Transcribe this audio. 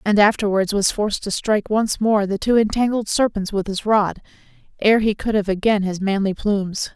and afterwards was forced to strike once more the 2 entangled serpents with his rod, ere he could have again his manly plumes.